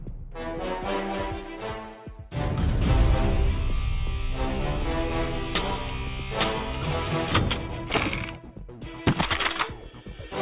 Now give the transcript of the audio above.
(no speech)